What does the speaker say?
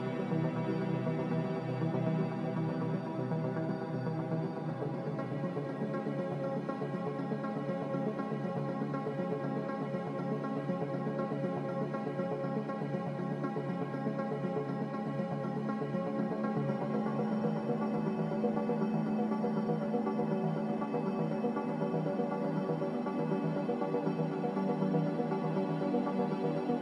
(no speech)